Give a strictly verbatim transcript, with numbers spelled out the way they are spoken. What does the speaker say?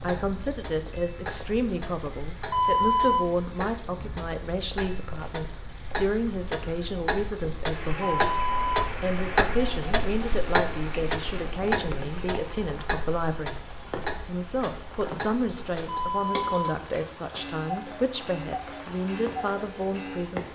I considered it as extremely probable that Mister Vaughan might occupy Rashleigh's apartment during his occasional residence at the Hall, and his profession rendered it likely that he should occasionally be a tenant of the library. Himself put some restraint upon his conduct at such times, which perhaps rendered Father Vaughan's presence